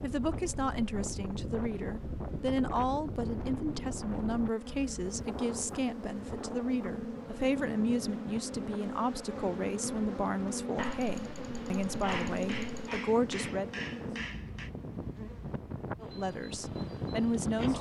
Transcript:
If the book is not interesting to the reader, then in all but an infinitesimal number of cases it gives scant benefit to the reader. A favorite amusement used to be an obstacle race when the barn was full of hay. Against, by the way, a gorgeous red letters, and was known to